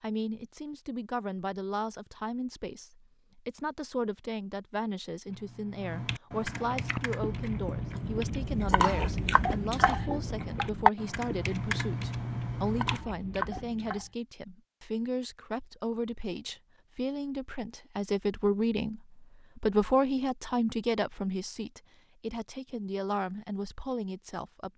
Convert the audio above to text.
I mean, it seems to be governed by the laws of time and space. It's not the sort of thing that vanishes into thin air or slides through oaken doors. He was taken unawares and lost a full second before he started in pursuit, only to find that the thing had escaped him. Fingers crept over the page, feeling the print as if it were reading. But before he had time to get up from his seat, it had taken the alarm and was pulling itself up